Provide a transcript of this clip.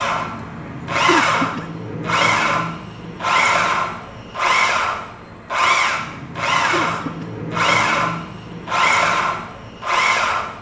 (no speech)